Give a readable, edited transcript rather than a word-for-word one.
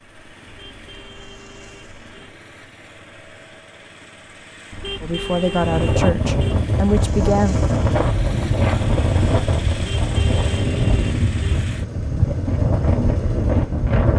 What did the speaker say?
Before they got out of church, and which began